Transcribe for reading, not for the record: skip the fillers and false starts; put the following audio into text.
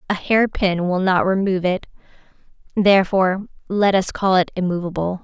A hairpin will not remove it. Therefore, let us call it immovable.